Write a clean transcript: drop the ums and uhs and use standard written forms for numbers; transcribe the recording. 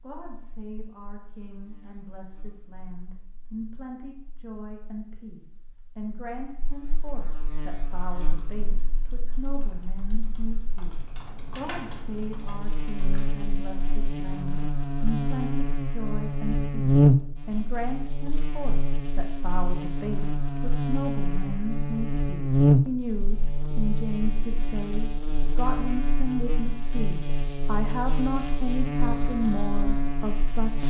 God save our King, and bless this land in plenty, joy, and peace, and grant henceforth that foul debate twixt noble men may cease. God save our King, and bless this land in plenty, joy, and peace, and grant henceforth that foul debate twixt noble men may cease. He news, King James did say, Scotland can witness be, I have not any captain more of such